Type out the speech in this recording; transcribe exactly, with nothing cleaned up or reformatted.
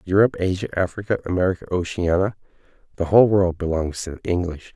Europe, Asia, Africa, America, Oceania. The whole world belongs to English.